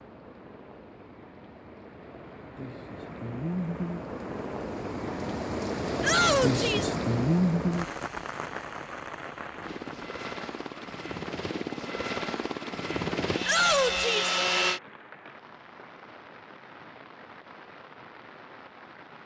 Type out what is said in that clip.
(no speech)